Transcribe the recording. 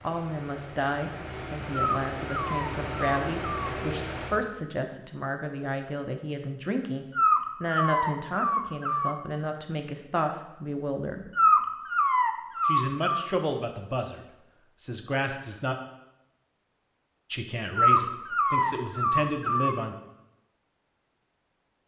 All men must die, and he at last, with a strange sort of gravity, which first suggested to Margaret the idea that he had been drinking, not enough to intoxicate himself, but enough to make his thoughts bewildered. "She's in much trouble about the buzzard. Says grass does not she can't raise it. Thinks it was intended to live on